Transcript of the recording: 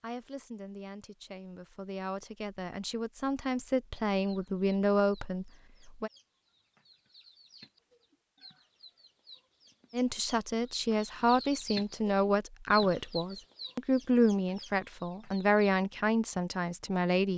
I have listened in the antechamber for the hour together, and she would sometimes sit playing with the window open, when to shut it she has hardly seemed to know what hour it was. She grew gloomy and fretful, and very unkind sometimes to my lady.